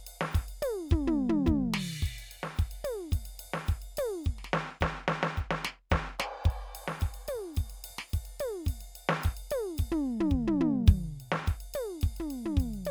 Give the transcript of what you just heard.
(no speech)